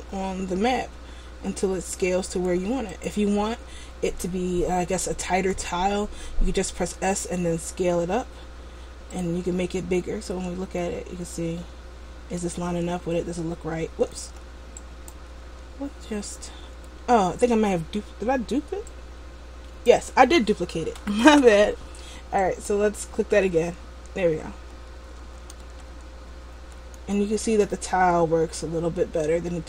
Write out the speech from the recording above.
on the map until it scales to where you want it. If you want it to be, I guess, a tighter tile, you can just press S and then scale it up, and you can make it bigger. So when we look at it, you can see, is this lining up with it? Does it look right? Whoops. What just... Oh, I think I might have did I dupe it? Yes, I did duplicate it. My bad. Alright, so let's click that again. There we go. And you can see that the tile works a little bit better than it